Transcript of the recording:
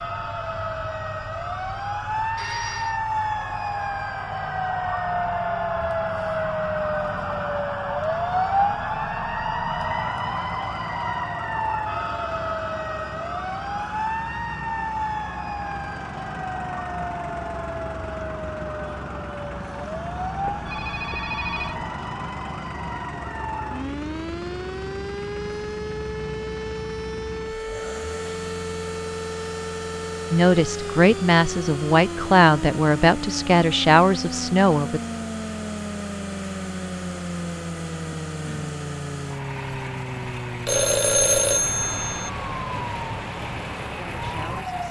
Noticed great masses of white cloud that were about to scatter showers of snow over